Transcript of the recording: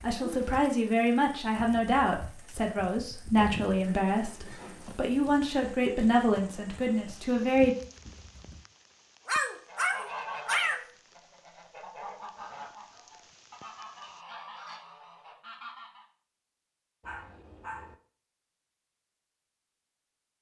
"I shall surprise you very much, I have no doubt," said Rose, naturally embarrassed. "But you once showed great benevolence and goodness to a very..."